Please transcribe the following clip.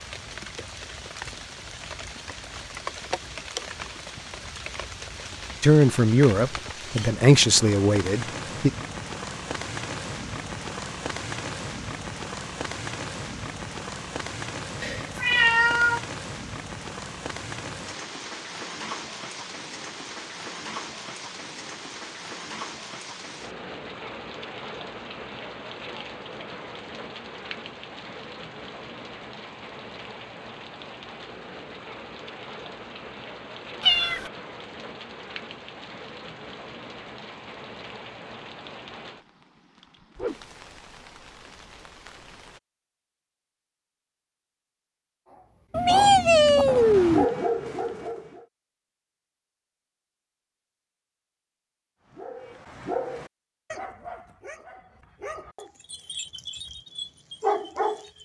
Return from Europe had been anxiously awaited.